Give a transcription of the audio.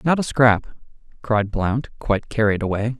"Not a scrap," cried Blount, quite carried away.